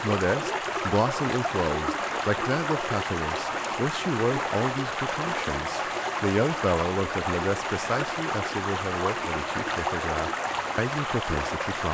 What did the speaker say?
modest, glossy enclosed, like that of Catullus. Was she worth all these precautions? The young fellow looked at Modeste precisely as he would have looked at a cheap photograph. "Hide me propensity,